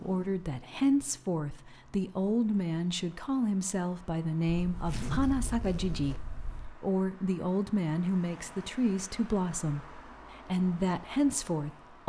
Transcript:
ordered that henceforth the old man should call himself by the name of Hanasakajiji, or the old man who makes the trees to blossom, and that henceforth